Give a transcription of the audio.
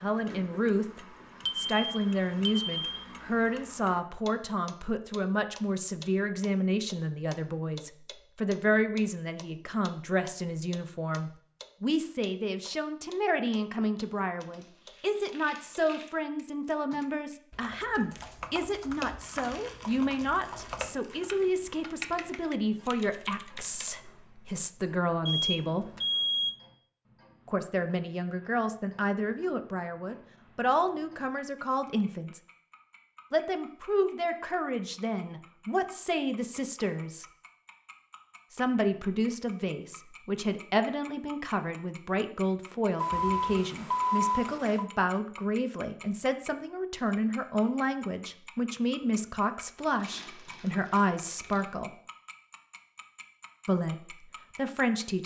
Helen and Ruth, stifling their amusement, heard and saw poor Tom put through a much more severe examination than the other boys, for the very reason that he had come dressed in his uniform. "We say they have shown temerity in coming to Briarwood. Is it not so, friends and fellow members? Ahem! Is it not so? You may not so easily escape responsibility for your acts," hissed the girl on the table. Of course, there are many younger girls than either of you at Briarwood, but all newcomers are called infants. "Let them prove their courage, then. What say the sisters?" Somebody produced a vase, which had evidently been covered with bright gold foil for the occasion. Miss Picolet bowed gravely and said something in return in her own language, which made Miss Cox flush and her eyes sparkle. Villette, the French teacher,